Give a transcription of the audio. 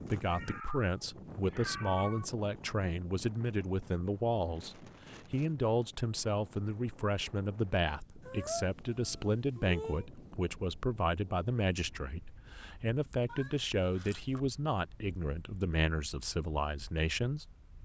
The Gothic prince, with a small and select train, was admitted within the walls. He indulged himself in the refreshment of the bath, accepted a splendid banquet, which was provided by the magistrate, and affected to show that he was not ignorant of the manners of civilized nations.